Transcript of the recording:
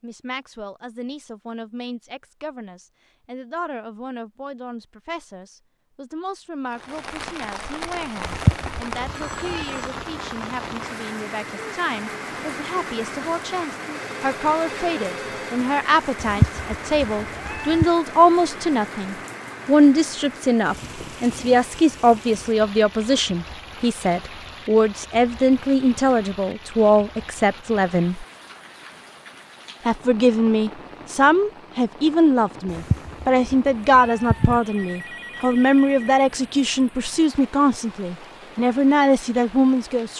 Miss Maxwell, as the niece of one of Maine's ex-governors and the daughter of one of Boydon's professors, was the most remarkable personality in Wareham, and that her few years of teaching happened to be in Rebecca's time was the happiest of all chances. Her color faded, and her appetite at table dwindled almost to nothing. "One district's enough, and Sviazhsky's obviously of the opposition," he said, words evidently intelligible to all except Levin. "Have forgiven me. Some have even loved me, but I think that God has not pardoned me. How the memory of that execution pursues me constantly, and every night I see that woman's ghost